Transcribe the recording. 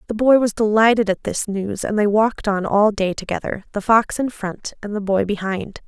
The boy was delighted at this news, and they walked on all day together, the fox in front and the boy behind.